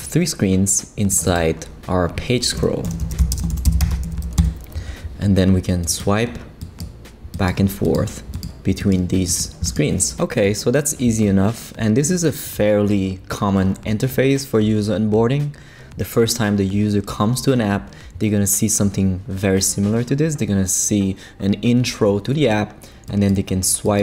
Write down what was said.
3 screens inside our page scroll. And then we can swipe back and forth between these screens. Okay, so that's easy enough. And this is a fairly common interface for user onboarding. The first time the user comes to an app, they're gonna see something very similar to this. They're gonna see an intro to the app, and then they can swipe